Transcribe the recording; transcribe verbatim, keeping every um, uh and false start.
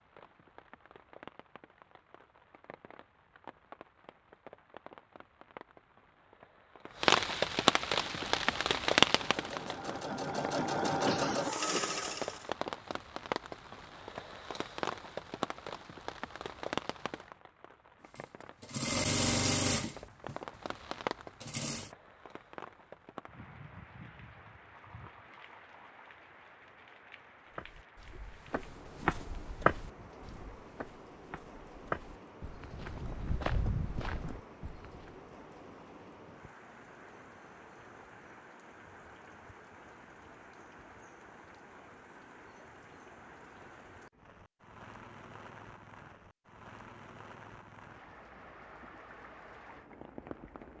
(no speech)